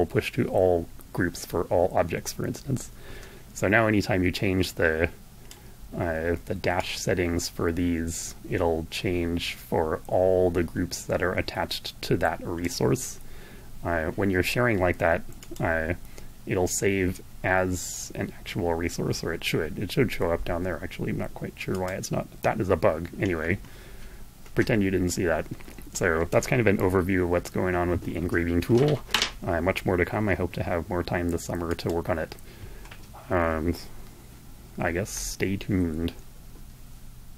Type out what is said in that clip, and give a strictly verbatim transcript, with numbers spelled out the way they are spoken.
will push to all groups for all objects, for instance. So now anytime you change the uh, the dash settings for these, it'll change for all the groups that are attached to that resource. Uh, when you're sharing like that, uh, it'll save as an actual resource, or it should. It should show up down there, actually. I'm not quite sure why it's not. That is a bug. Anyway, pretend you didn't see that. So that's kind of an overview of what's going on with the engraving tool. Uh, much more to come. I hope to have more time this summer to work on it. Um, I guess stay tuned.